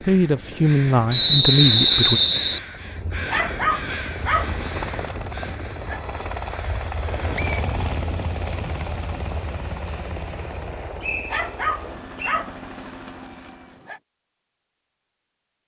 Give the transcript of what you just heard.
Period of human life intermediate between